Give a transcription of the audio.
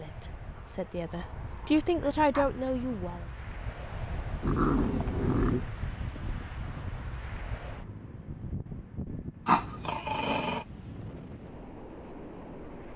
it," said the other. "Do you think that I don't know you well?"